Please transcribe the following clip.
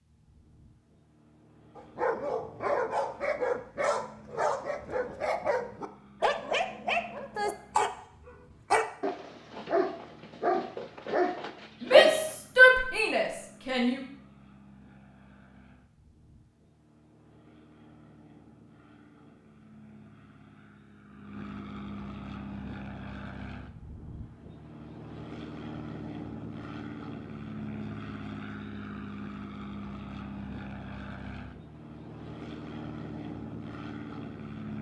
Can you?